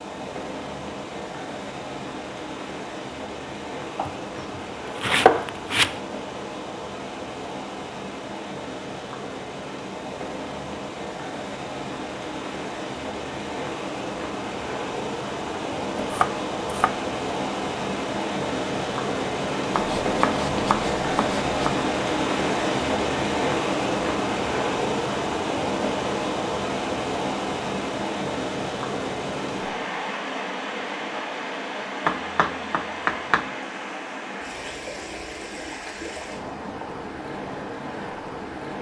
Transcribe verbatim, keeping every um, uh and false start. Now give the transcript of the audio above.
(no speech)